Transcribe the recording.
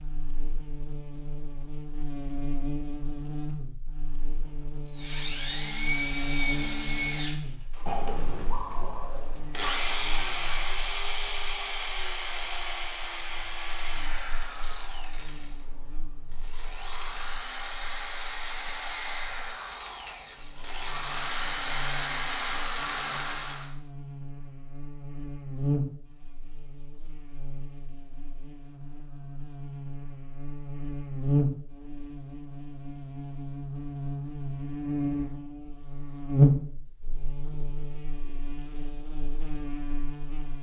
(no speech)